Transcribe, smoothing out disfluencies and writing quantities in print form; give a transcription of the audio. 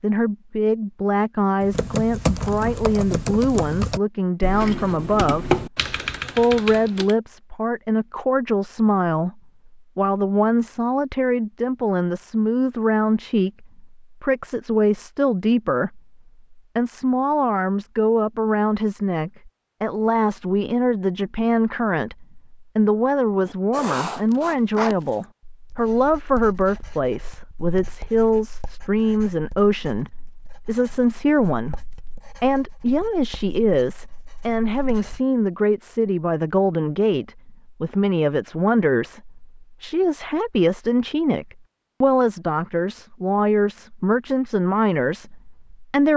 Then her big black eyes glanced brightly into blue ones looking down from above, full red lips part in a cordial smile, while the one solitary dimple in the smooth round cheek pricks its way still deeper, and small arms go up around his neck. At last we entered the Japan Current, and the weather was warmer and more enjoyable. Her love for her birthplace, with its hills, streams, and ocean, is a sincere one, and young as she is, and having seen the great city by the Golden Gate, with many of its wonders, she is happiest in Chinik, as well as doctors, lawyers, merchants, and miners, and their